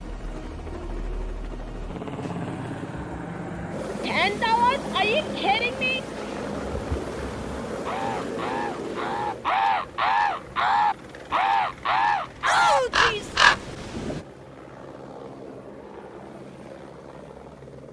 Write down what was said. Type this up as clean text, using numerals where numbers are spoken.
$10? Are you kidding me? Oh, jeez!